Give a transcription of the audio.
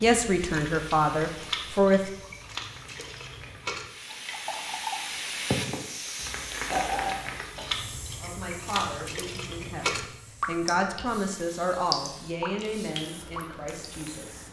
"Yes," returned her father, "for of my Father which is in heaven. And God's promises are all, yea and amen, in Christ Jesus."